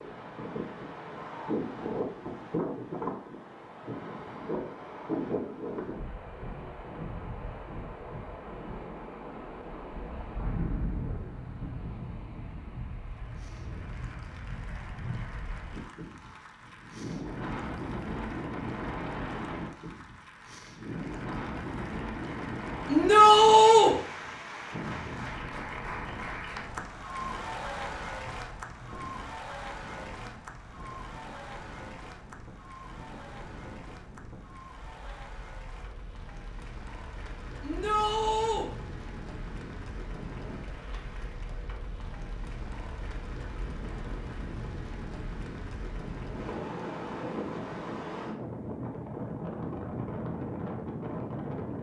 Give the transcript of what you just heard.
No! No!